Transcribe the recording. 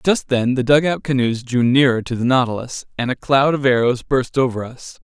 Just then, the dugout canoes drew nearer to the Nautilus, and a cloud of arrows burst over us.